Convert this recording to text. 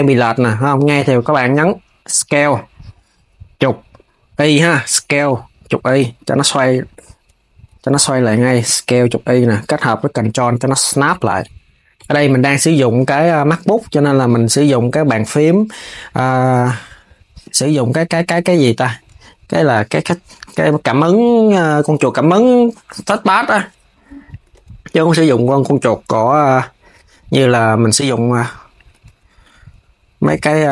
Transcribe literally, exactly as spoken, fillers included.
bị lệch nè, không nghe thì các bạn nhấn scale trục y ha, scale trục y cho nó xoay cho nó xoay lại ngay, scale trục y nè, kết hợp với Ctrl cho nó snap lại. Ở đây mình đang sử dụng cái MacBook cho nên là mình sử dụng cái bàn phím uh, sử dụng cái cái cái cái gì ta, cái là cái cái cái cảm ứng uh, con chuột cảm ứng touchpad á, chứ không sử dụng con con chuột có uh, như là mình sử dụng uh, mấy cái